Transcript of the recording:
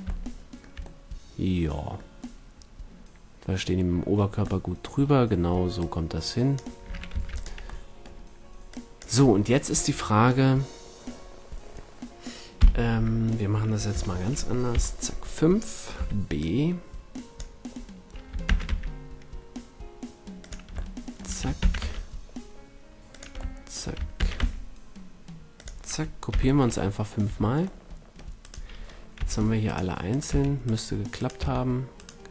Ja. Wir stehen im Oberkörper gut drüber. Genau so kommt das hin. So, und jetzt ist die Frage... wir machen das jetzt mal ganz anders. Zack, 5b. Zack. Zack. Zack. Kopieren wir uns einfach 5-mal. Jetzt haben wir hier alle einzeln. Müsste geklappt haben.